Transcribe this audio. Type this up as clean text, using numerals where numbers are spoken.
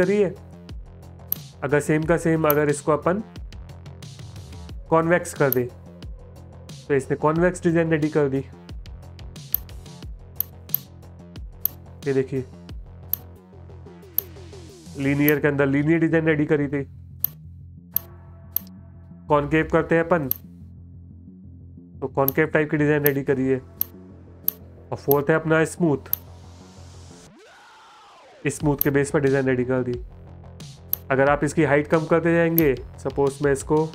करिए। अगर सेम का सेम अगर इसको अपन कॉन्वेक्स कर दे तो इसने कॉन्वेक्स डिजाइन रेडी कर दी। ये देखिए लीनियर के अंदर लीनियर डिजाइन रेडी करी थी। कॉनकेव करते हैं अपन तो कॉनकेव टाइप की डिजाइन रेडी करिए। और फोर्थ है अपना स्मूथ, स्मूथ के बेस पर डिजाइन रेडी कर दी। अगर आप इसकी हाइट कम करते जाएंगे, सपोज मैं इसको